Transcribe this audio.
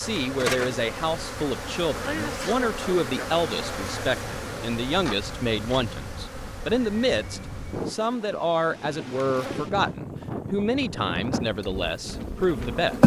See where there is a house full of children, one or two of the eldest respected, and the youngest made wantons. But in the midst, some that are, as it were, forgotten, who many times, nevertheless, prove the best.